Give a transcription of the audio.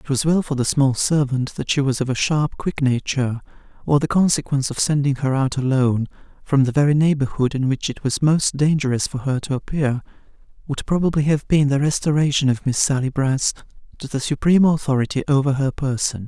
It was well for the small servant that she was of a sharp, quick nature, or the consequence of sending her out alone from the very neighbourhood in which it was most dangerous for her to appear, would probably have been the restoration of Miss Sally Brass to the supreme authority over her person.